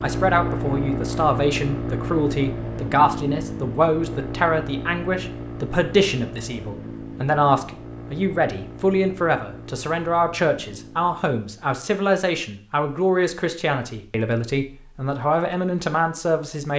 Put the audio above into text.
I spread out before you the starvation, the cruelty, the ghastliness, the woes, the terror, the anguish, the perdition of this evil, and then ask, are you ready, fully and forever, to surrender our churches, our homes, our civilization, our glorious Christianity, and that however eminent a man's services may